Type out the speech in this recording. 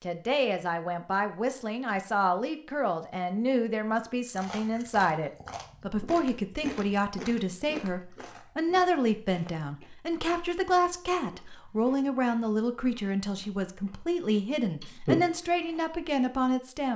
Today as I went by whistling I saw a leaf curled and knew there must be something inside it." But before he could think what he ought to do to save her, another leaf bent down and captured the Glass Cat, rolling around the little creature until she was completely hidden, and then straightened up again upon its stem.